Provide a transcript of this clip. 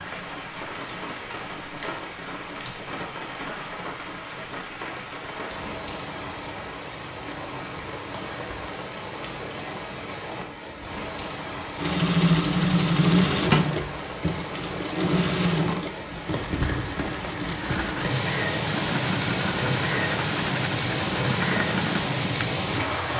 (no speech)